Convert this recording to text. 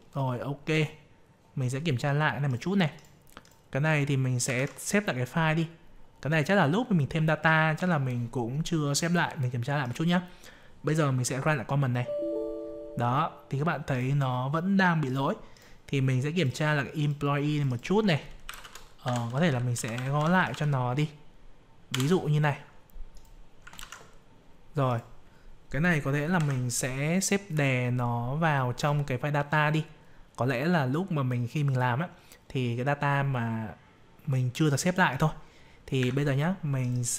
Rồi ok, mình sẽ kiểm tra lại này một chút này. Cái này thì mình sẽ xếp lại cái file đi. Cái này chắc là lúc mình thêm data chắc là mình cũng chưa xếp lại, mình kiểm tra lại một chút nhé. Bây giờ mình sẽ run lại comment này. Đó, thì các bạn thấy nó vẫn đang bị lỗi. Thì mình sẽ kiểm tra là cái employee này một chút này. Có thể là mình sẽ gõ lại cho nó đi. Ví dụ như này. Rồi, cái này có thể là mình sẽ xếp đè nó vào trong cái file data đi. Có lẽ là lúc mà khi mình làm á, thì cái data mà mình chưa được xếp lại thôi. Thì bây giờ nhá, mình